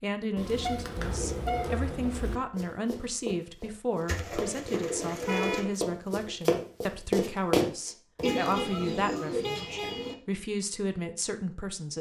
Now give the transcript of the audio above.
And in addition to this, everything forgotten or unperceived before presented itself now to his recollection, except through cowardice. I offer you that refuge. Refuse to admit certain persons